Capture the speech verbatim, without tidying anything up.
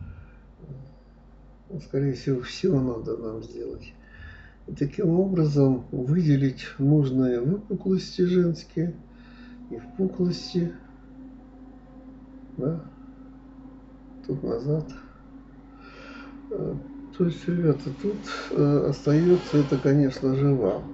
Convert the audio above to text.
Скорее всего, все надо нам сделать. И таким образом выделить нужные выпуклости женские и впуклости. Да? Тут назад. То есть, ребята, тут остается это, конечно же, вам.